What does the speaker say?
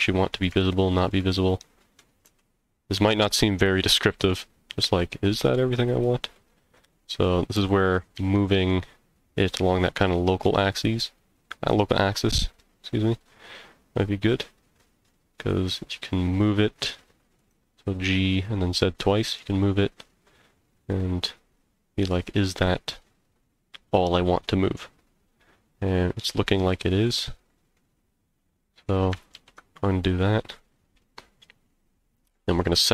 actually want to be visible, not be visible. This might not seem very descriptive, just like, is that everything I want? So this is where moving it along that kind of local axis, excuse me, might be good, because you can move it, so G and then Z twice, you can move it, and be like, is that all I want to move? And it's looking like it is, so I'm going to do that. Then we're going to set